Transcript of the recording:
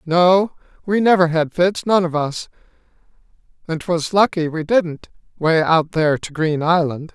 No, we never had fits, none of us. And 'twas lucky we didn't, way out there to Green Island.